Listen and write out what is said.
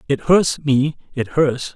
It hurts me, it hurts.